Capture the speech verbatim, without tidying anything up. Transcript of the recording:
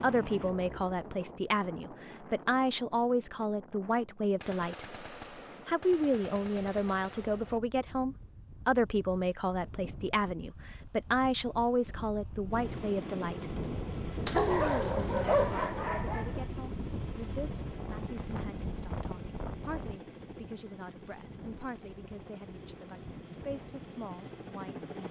Other people may call that place the Avenue, but I shall always call it the White Way of Delight. Have we really only another mile to go before we get home? Other people may call that place the Avenue, but I shall always call it the White Way of Delight. Have we really only another mile to go before we get home? With this, Matthew's companion stopped talking, partly because she was out of breath, and partly because they had reached the buggy. Grace was small, white, and